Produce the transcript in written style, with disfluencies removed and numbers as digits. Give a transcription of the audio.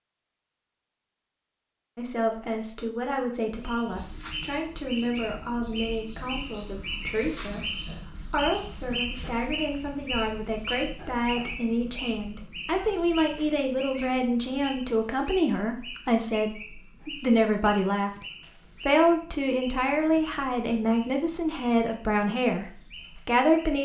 Myself as to what I would say to Paula, trying to remember all the many counsels of Teresa. Our old servant staggered in from the yard with a great bag in each hand. "I think we might eat a little bread and jam to accompany her," I said. Then everybody laughed. Failed to entirely hide a magnificent head of brown hair, gathered beneath